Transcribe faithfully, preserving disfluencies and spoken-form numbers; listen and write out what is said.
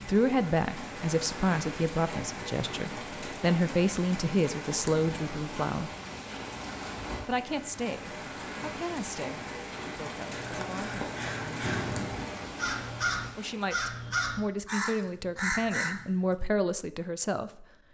threw her head back, as if surprised at the abruptness of the gesture. Then her face leaned to his with a slow droop of the flower. "But I can't stay. How can I stay?" she broke out. "Why?" Or she might, more disconcertingly to her companion, and more perilously to herself,